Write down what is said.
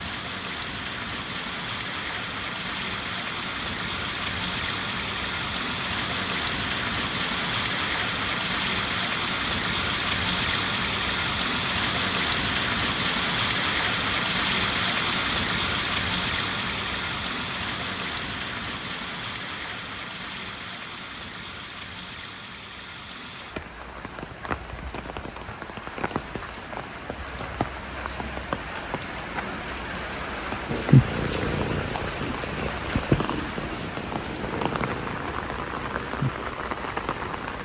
(no speech)